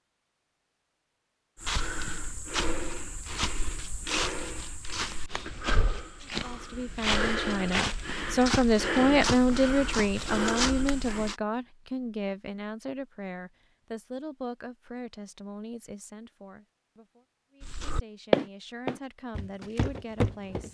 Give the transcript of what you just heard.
To be found in China. So from this quiet mountain retreat, a monument of what God can give in answer to prayer, this little book of prayer testimonies is sent forth. Before we reached the station, the assurance had come that we would get a place.